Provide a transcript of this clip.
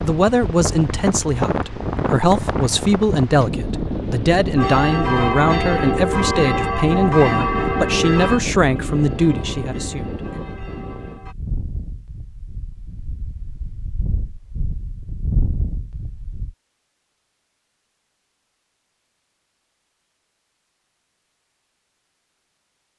The weather was intensely hot. Her health was feeble and delicate. The dead and dying were around her in every stage of pain and horror, but she never shrank from the duty she had assumed.